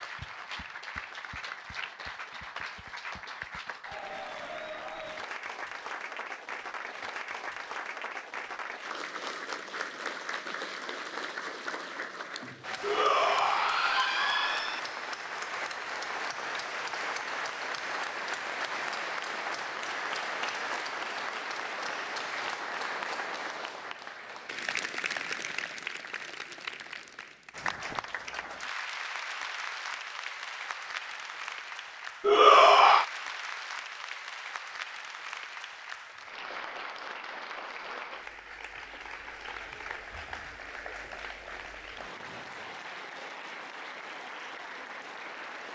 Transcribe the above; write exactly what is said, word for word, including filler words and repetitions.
(no speech)